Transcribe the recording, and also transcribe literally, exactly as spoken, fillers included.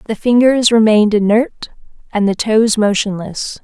The fingers remained inert, and the toes motionless.